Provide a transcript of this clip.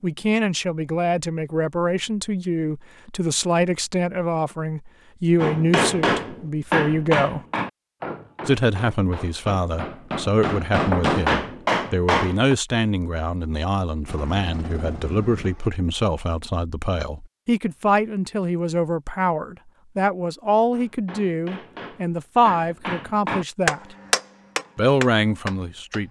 We can and shall be glad to make reparation to you to the slight extent of offering you a new suit before you go. As it had happened with his father, so it would happen with him. There would be no standing ground in the island for the man who had deliberately put himself outside the pale. He could fight until he was overpowered. That was all he could do, and the 5 could accomplish that. Bell rang from the street